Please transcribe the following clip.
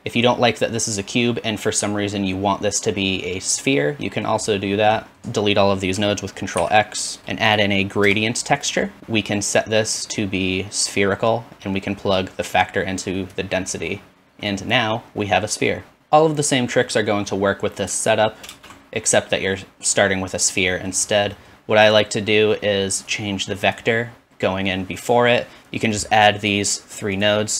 If you don't like that this is a cube and for some reason you want this to be a sphere, you can also do that. Delete all of these nodes with Control X and add in a gradient texture. We can set this to be spherical and we can plug the factor into the density. And now we have a sphere. All of the same tricks are going to work with this setup, except that you're starting with a sphere instead. What I like to do is change the vector going in before it. You can just add these 3 nodes